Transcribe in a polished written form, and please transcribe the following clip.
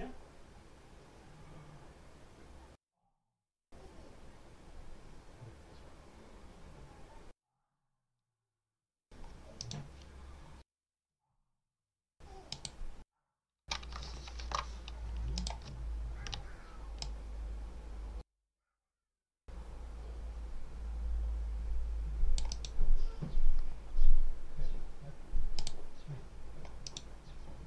(no speech)